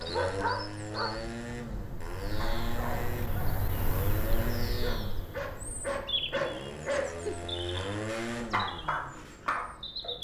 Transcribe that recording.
(no speech)